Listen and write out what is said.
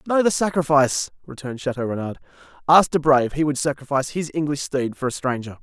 "No, the sacrifice," returned Chateau Renard. "Ask De Brave, he would sacrifice his English steed for a stranger."